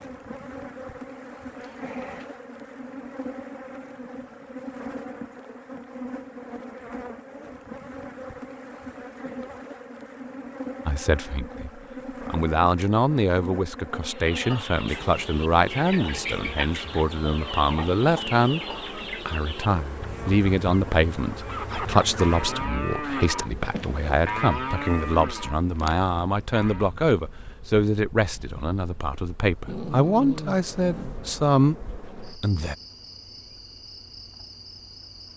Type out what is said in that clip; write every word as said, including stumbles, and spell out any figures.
I said faintly, and with Algernon, the over-whisker crustacean firmly clutched in the right hand and Stonehenge supported in the palm of the left hand, I retired, leaving it on the pavement. I clutched the lobster and walked hastily back the way I had come. Tucking the lobster under my arm, I turned the block over so that it rested on another part of the paper. I want, I said, some, and then